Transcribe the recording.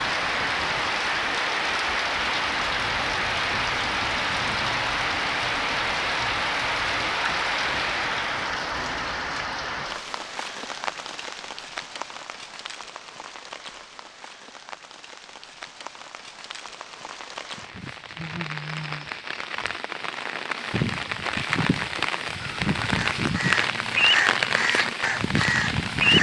(no speech)